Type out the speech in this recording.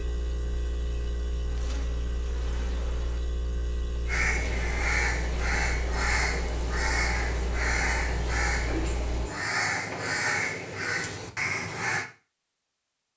(no speech)